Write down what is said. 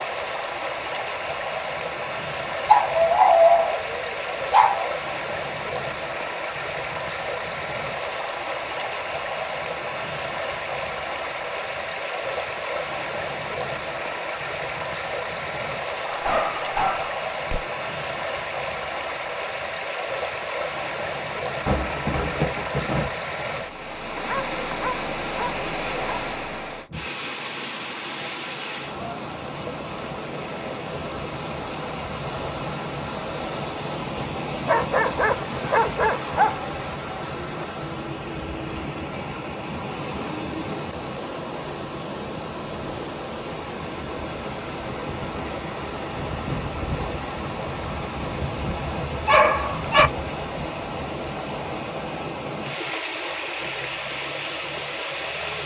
(no speech)